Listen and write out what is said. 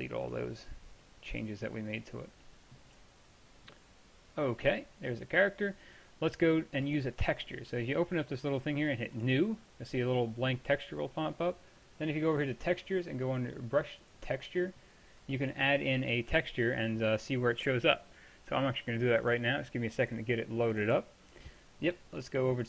delete all those changes that we made to it. Okay, there's a character. Let's go and use a texture. So if you open up this little thing here and hit New, you'll see a little blank texture will pop up. Then if you go over here to Textures and go under Brush Texture, you can add in a texture and see where it shows up. So I'm actually going to do that right now. Just give me a second to get it loaded up. Yep, let's go over